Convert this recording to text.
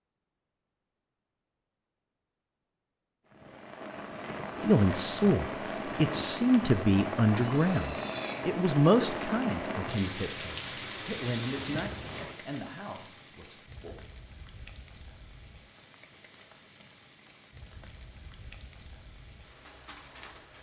Feeling sore, it seemed to be underground. It was most kind to Timmy Tiptoes. It went in his night, and the house was full.